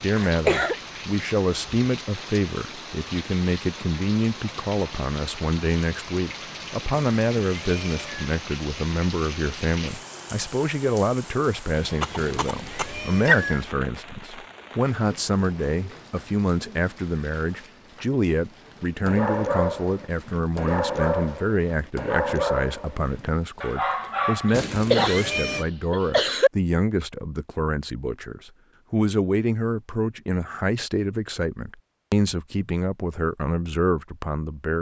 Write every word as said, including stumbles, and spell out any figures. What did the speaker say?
Dear Madam, we shall esteem it a favor if you can make it convenient to call upon us one day next week, upon a matter of business connected with a member of your family. I suppose you get a lot of tourists passing through, though. Americans, for instance. One hot summer day, a few months after the marriage, Juliet, returning to the consulate after a morning spent in very active exercise upon a tennis court, was met on the doorstep by Dora, the youngest of the Clarency butchers, who was awaiting her approach in a high state of excitement, means of keeping up with her unobserved upon the bare